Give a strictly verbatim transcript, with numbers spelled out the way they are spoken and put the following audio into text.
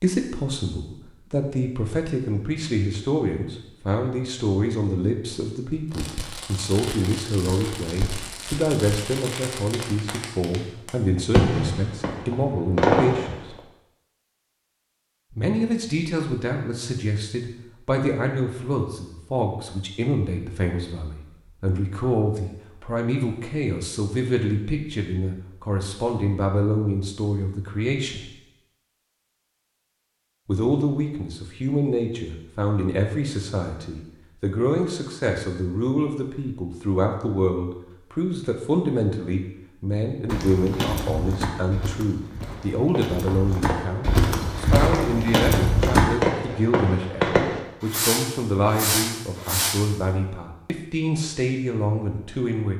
Is it possible that the prophetic and priestly historians found these stories on the lips of the people and sought in this heroic way to divest them of their polytheistic form and in certain respects immoral implications? Many of its details were doubtless suggested by the annual floods and fogs which inundate the famous valley and recall the primeval chaos so vividly pictured in the corresponding Babylonian story of the creation. With all the weakness of human nature found in every society, the growing success of the rule of the people throughout the world proves that fundamentally men and women are honest and true. The older Babylonian account is found in the eleventh chapter of the Gilgamesh epic, which comes from the library of Ashur-bani-pal, fifteen stadia long and two in width.